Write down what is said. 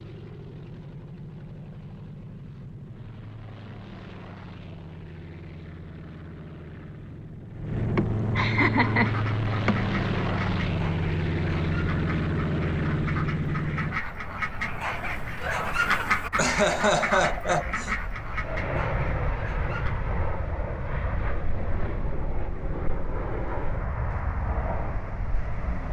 (no speech)